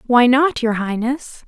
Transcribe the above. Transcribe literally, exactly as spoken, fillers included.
Why not, Your Highness?